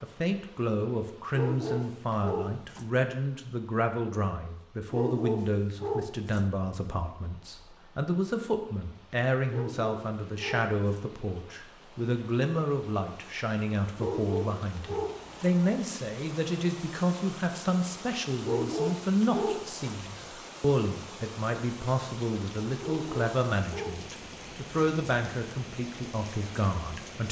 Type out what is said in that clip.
A faint glow of crimson firelight reddened the gravel drive before the windows of Mr. Dunbar's apartments, and there was a footman airing himself under the shadow of the porch, with a glimmer of light shining out of the hall behind him. "They may say that it is because you have some special reason for not seeing her." Surely it might be possible, with a little clever management, to throw the banker completely off his guard, and